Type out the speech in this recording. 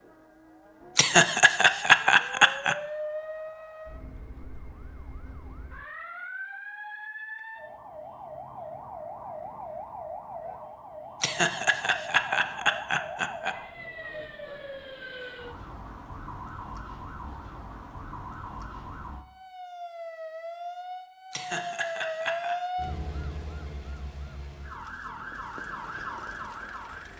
(no speech)